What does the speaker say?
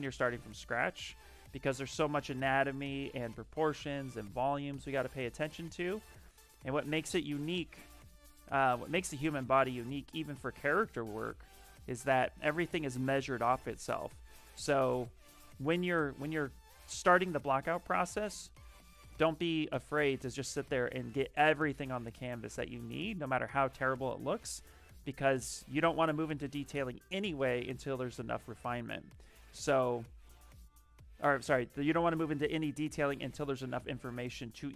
you're starting from scratch, because there's so much anatomy and proportions and volumes we got to pay attention to. And what makes it unique, what makes the human body unique even for character work, is that everything is measured off itself. So when you're starting the blockout process, don't be afraid to just sit there and get everything on the canvas that you need, no matter how terrible it looks, because you don't want to move into detailing anyway until there's enough refinement. So, or sorry, you don't want to move into any detailing until there's enough information to